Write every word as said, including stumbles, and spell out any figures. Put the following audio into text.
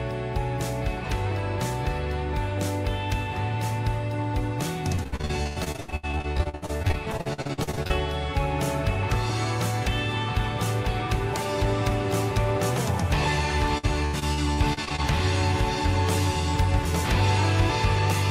(no speech)